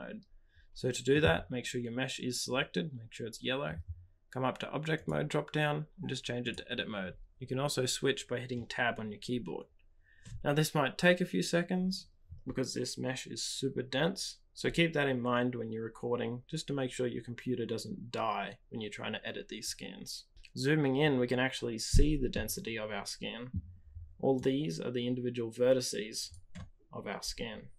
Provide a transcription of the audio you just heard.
mode. So to do that, make sure your mesh is selected, make sure it's yellow. Come up to object mode drop down and just change it to edit mode. You can also switch by hitting tab on your keyboard. Now this might take a few seconds because this mesh is super dense. So keep that in mind when you're recording, just to make sure your computer doesn't die when you're trying to edit these scans. Zooming in, we can actually see the density of our scan. All these are the individual vertices of our scan.